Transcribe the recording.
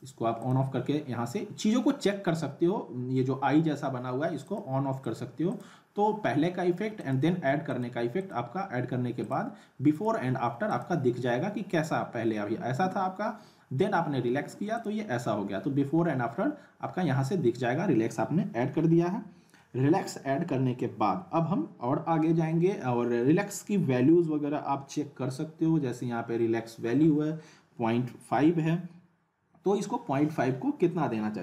इसको आप on off करके यहाँ से चीज़ों को चेक कर सकते हो। ये जो आई जैसा बना हुआ है इसको ऑन ऑफ कर सकते हो। तो पहले का इफेक्ट एंड देन ऐड करने का इफेक्ट आपका ऐड करने के बाद बिफोर एंड आफ्टर आपका दिख जाएगा कि कैसा, पहले अभी ऐसा था आपका, देन आपने रिलैक्स किया तो ये ऐसा हो गया। तो बिफोर एंड आफ्टर आपका यहाँ से दिख जाएगा। रिलैक्स आपने ऐड कर दिया है। रिलैक्स ऐड करने के बाद अब हम और आगे जाएंगे और रिलैक्स की वैल्यूज़ वगैरह आप चेक कर सकते हो। जैसे यहाँ पे रिलैक्स वैल्यू है 0.5 है, तो इसको 0.5 को कितना देना चाहिए।